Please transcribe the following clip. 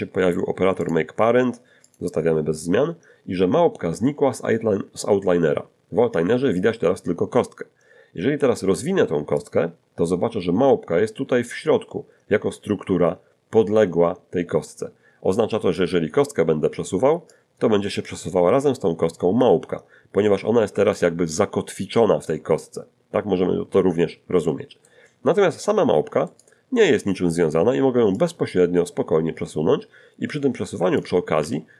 pojawił operator makeParent, zostawiamy bez zmian, i że małpka znikła z outlinera. W outlinerze widać teraz tylko kostkę. Jeżeli teraz rozwinę tą kostkę, to zobaczę, że małpka jest tutaj w środku, jako struktura podległa tej kostce. Oznacza to, że jeżeli kostkę będę przesuwał, to będzie się przesuwała razem z tą kostką małpka, ponieważ ona jest teraz jakby zakotwiczona w tej kostce. Tak możemy to również rozumieć. Natomiast sama małpka nie jest niczym związana i mogę ją bezpośrednio, spokojnie przesunąć i przy tym przesuwaniu przy okazji